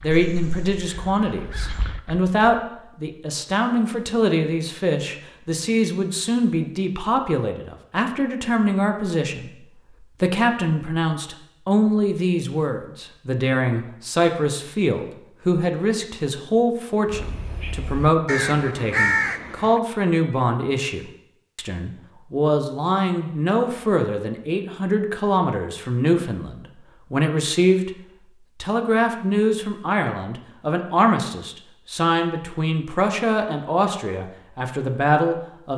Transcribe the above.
They're eaten in prodigious quantities, and without the astounding fertility of these fish, the seas would soon be depopulated of. After determining our position, the captain pronounced only these words. The daring Cypress Field, who had risked his whole fortune to promote this undertaking, called for a new bond issue. Eastern was lying no further than 800 kilometers from Newfoundland when it received telegraphed news from Ireland of an armistice signed between Prussia and Austria after the Battle of